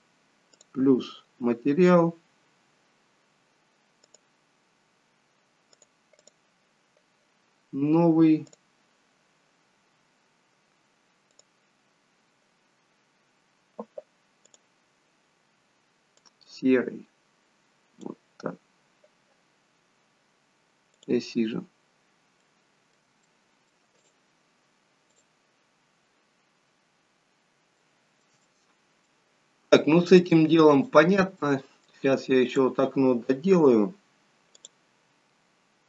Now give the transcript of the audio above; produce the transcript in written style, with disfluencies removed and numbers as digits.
плюс материал, новый серый. Вот так. Decision. Так, ну с этим делом понятно. Сейчас я еще вот окно доделаю.